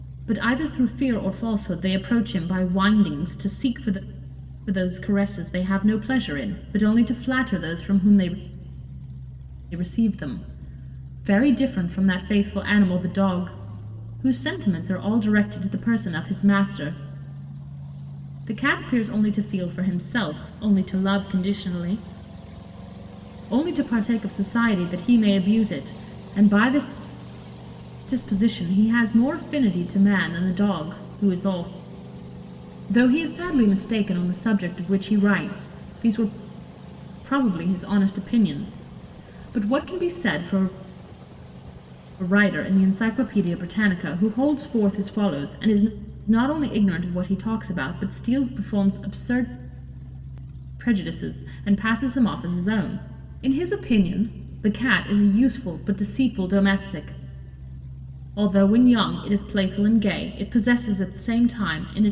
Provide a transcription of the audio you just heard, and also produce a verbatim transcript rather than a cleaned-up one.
But either through fear or falsehood they approach him by windings to seek for, the, for those caresses they have no pleasure in, but only to flatter those from whom they, they receive them. Very different from that faithful animal, the dog, whose sentiments are all directed to the person of his master. The cat appears only to feel for himself, only to love conditionally, only to partake of society that he may abuse it, and by this disposition he has more affinity to man than the dog, who is all. Though he is sadly mistaken on the subject of which he writes, these were probably his honest opinions. But what can be said for a writer in the Encyclopaedia Britannica who holds forth as follows, and is not only ignorant of what he talks about, but steals Buffon's absurd prejudices and passes them off as his own? In his opinion, the cat is a useful but deceitful domestic. Although when young it is playful and gay, it possesses at the same time, in